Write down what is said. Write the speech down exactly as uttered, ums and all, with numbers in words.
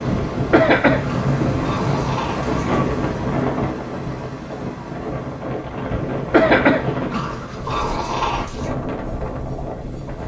(no speech)